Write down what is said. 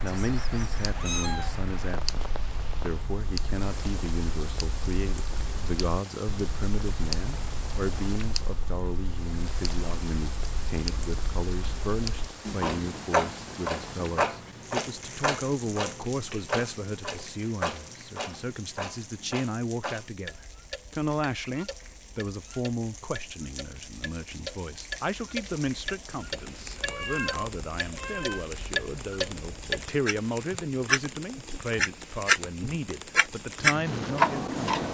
Now many things happen when the Son is absent. Therefore he cannot be the universal creator. The gods of the primitive man are beings of thoroughly human physiognomy, painted with colors, furnished by inner force with his fellows. It was to talk over what course was best for her to pursue under certain circumstances that she and I walked out together. Colonel Ashley? There was a formal, questioning note in the merchant's voice. I shall keep them in strict confidence, however, now that I am fairly well assured there is no ulterior motive in your visit to me. Played its part when needed, but the time has not yet come.